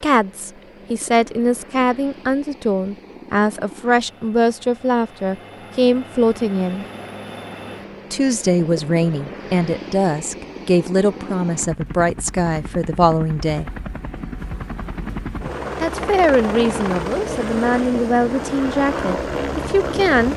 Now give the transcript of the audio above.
"Cads," he said in a scathing undertone as a fresh burst of laughter came floating in. Tuesday was rainy, and at dusk gave little promise of a bright sky for the following day. "That's fair and reasonable," said the man in the velveteen jacket. "If you can,